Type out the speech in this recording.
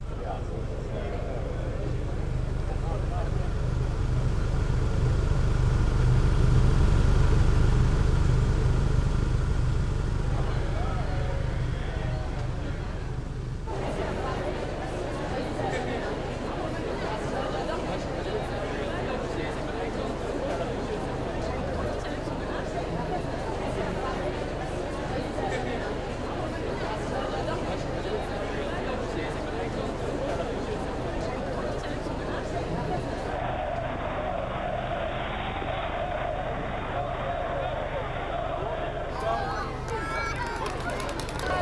(no speech)